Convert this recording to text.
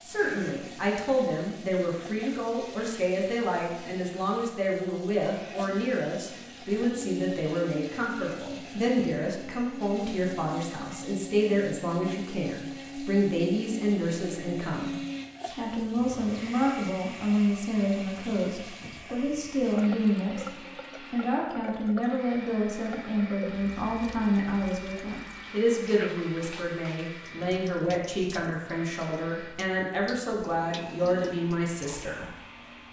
Certainly, I told them they were free to go or stay as they liked, and as long as they were with or near us, we would see that they were made comfortable. Then, dearest, come home to your father's house and stay there as long as you can. Bring babies and nurses and come. Captain Wilson is remarkable among the sailors on the coast for his skill in doing this, and our captain never let go of set anchor in all the time that I was with him. It is good of you, whispered May, laying her wet cheek on her friend's shoulder, and I'm ever so glad you're to be my sister.